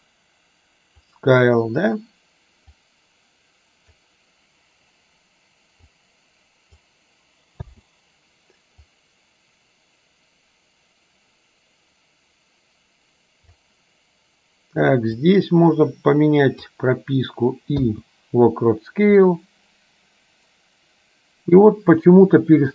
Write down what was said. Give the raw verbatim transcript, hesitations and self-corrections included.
в ка эл дэ. Так, здесь можно поменять прописку и Lockrod Scale. И вот почему-то перестал